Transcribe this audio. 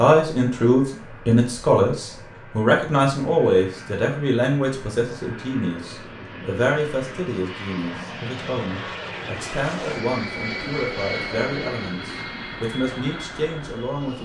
lies in truth in its scholars, who, recognizing always that every language possesses a genius, a very fastidious genius of its own, extend at once and purify its very elements, which must needs change along with